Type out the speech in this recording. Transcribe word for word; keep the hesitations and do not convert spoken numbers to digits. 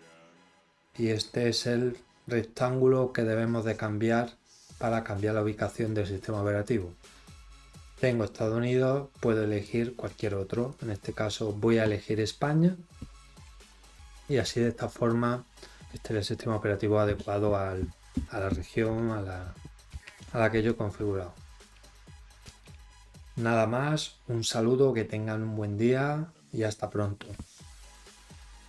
Y este es el rectángulo que debemos de cambiar para cambiar la ubicación del sistema operativo. Tengo Estados Unidos, puedo elegir cualquier otro. En este caso voy a elegir España. Y así de esta forma este es el sistema operativo adecuado al, a la región a la, a la que yo he configurado. Nada más, un saludo, que tengan un buen día y hasta pronto.